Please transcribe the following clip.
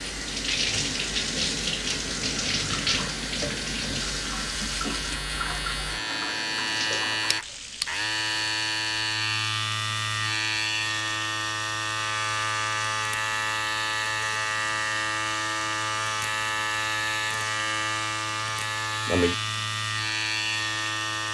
(no speech)